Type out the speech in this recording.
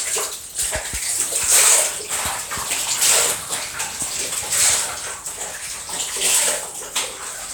(no speech)